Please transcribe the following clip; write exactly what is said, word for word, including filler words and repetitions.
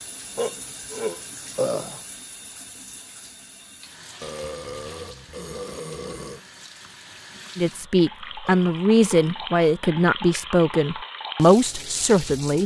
It speak, and the reason why it could not be spoken. Most certainly.